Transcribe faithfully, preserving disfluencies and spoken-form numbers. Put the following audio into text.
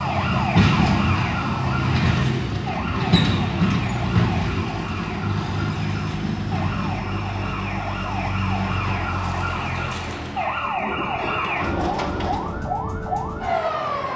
(no speech)